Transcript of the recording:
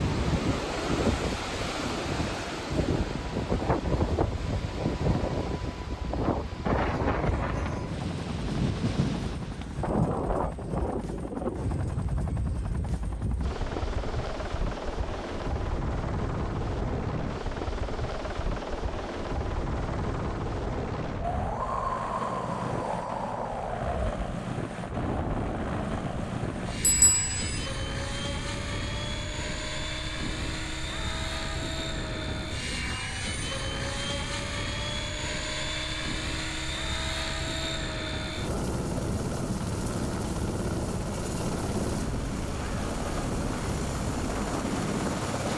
(no speech)